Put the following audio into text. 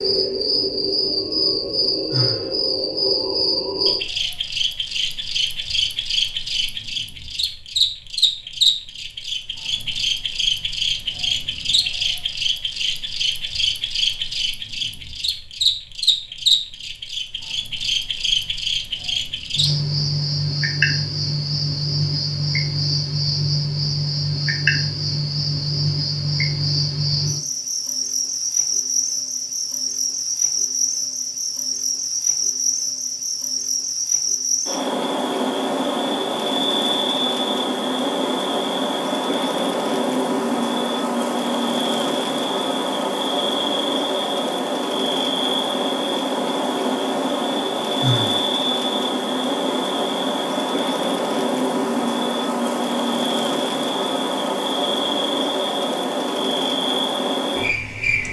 (no speech)